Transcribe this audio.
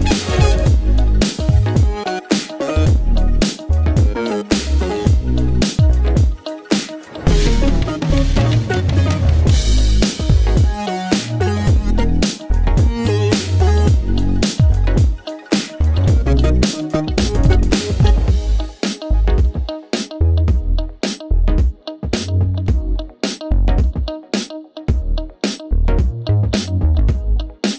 (no speech)